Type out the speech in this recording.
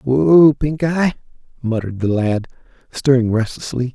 "Whoa, Pink Eye," muttered the lad, stirring restlessly.